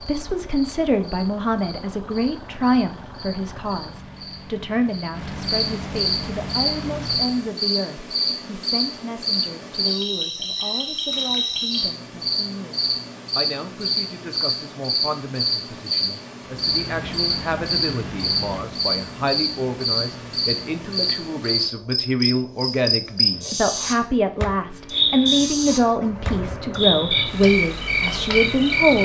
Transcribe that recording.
This was considered by Muhammad as a great triumph for his cause. Determined now to spread his faith to the uttermost ends of the earth, he sent messengers to the rulers of all the civilized kingdoms that he knew. I now proceed to discuss this more fundamental position as to the actual habitability of Mars by a highly organized and intellectual race of material organic beings. Felt happy at last, and leaving the doll in peace to grow, waited, as she had been told,